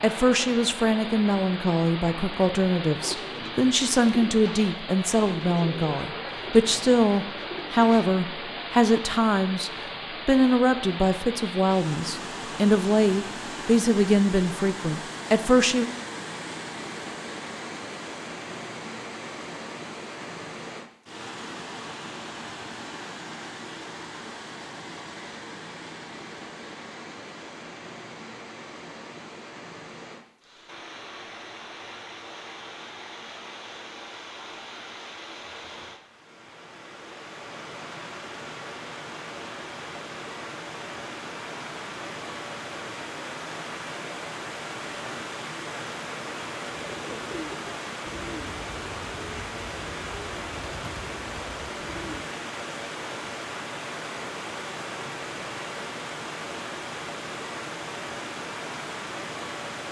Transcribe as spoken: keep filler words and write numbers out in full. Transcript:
At first she was frantic and melancholy by quick alternatives. Then she sunk into a deep and settled melancholy, which still, however, has at times been interrupted by fits of wildness, and of late these have again been frequent. At first she